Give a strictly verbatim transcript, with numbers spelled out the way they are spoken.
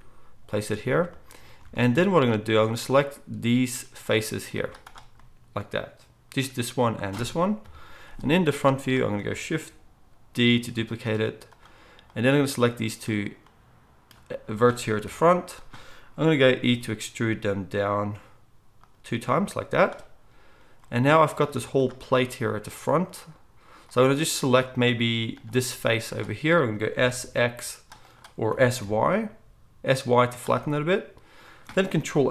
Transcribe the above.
place it here. And then what I'm going to do, I'm going to select these faces here, like that. This, this one and this one. And in the front view, I'm going to go Shift D to duplicate it. And then I'm going to select these two verts here at the front. I'm going to go E to extrude them down two times like that. And now I've got this whole plate here at the front. So I'm going to just select maybe this face over here. I'm going to go S, X, or S, Y. S, Y to flatten it a bit. Then Control